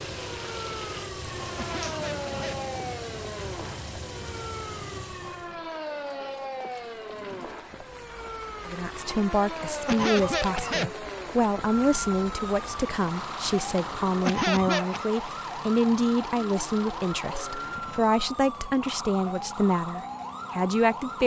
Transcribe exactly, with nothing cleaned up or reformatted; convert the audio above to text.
To embark as speedily as possible. "Well, I'm listening to what's to come," she said calmly and ironically, and indeed I listened with interest, for I should like to understand what's the matter. Had you acted